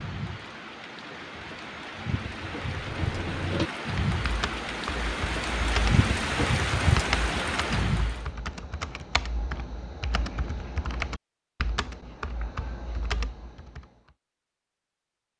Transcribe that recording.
(no speech)